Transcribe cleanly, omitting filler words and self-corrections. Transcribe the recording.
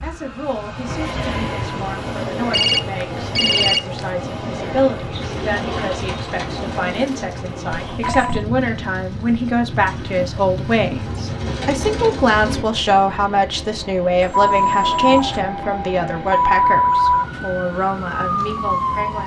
As a rule, he seems to do this more for the North than the exercising his abilities. Then because he expects to find insects inside, except in wintertime when he goes back to his old ways. A single glance will show how much this new way of living has changed him from the other woodpeckers. Full aroma of mealy penguin